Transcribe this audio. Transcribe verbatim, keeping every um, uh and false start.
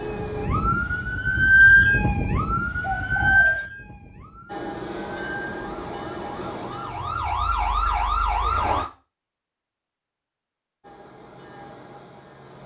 (no speech)